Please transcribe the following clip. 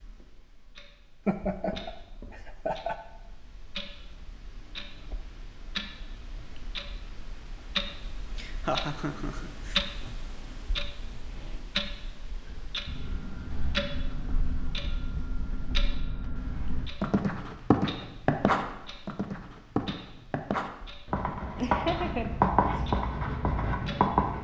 (no speech)